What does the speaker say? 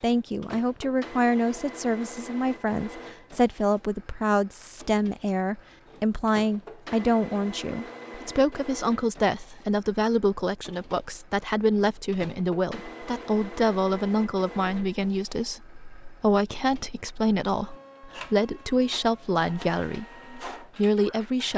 "Thank you. I hope to require no such services of my friends," said Philip with a proud stern air, implying, "I don't want you." He spoke of his uncle's death and of the valuable collection of books that had been left to him in the will. "That old devil of an uncle of mine," began Eustace. "Oh, I can't explain it all," led to a shelf-lined gallery. Nearly every shelf